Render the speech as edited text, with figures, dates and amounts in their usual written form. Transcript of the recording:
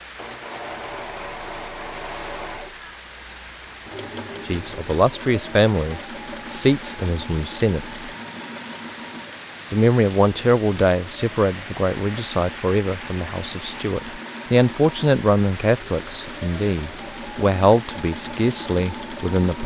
Chiefs of illustrious families, seats in his new Senate. The memory of one terrible day separated the great regicide forever from the House of Stuart. The unfortunate Roman Catholics, indeed, were held to be scarcely within the